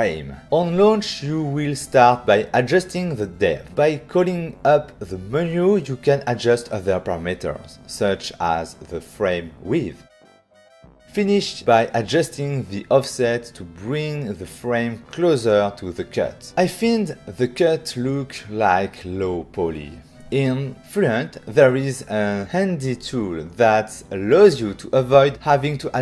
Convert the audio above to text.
frame. On launch, you will start by adjusting the depth. By calling up the menu, you can adjust other parameters, such as the frame width. Finish by adjusting the offset to bring the frame closer to the cut. I find the cut look like low poly. In Fluent, there is a handy tool that allows you to avoid having to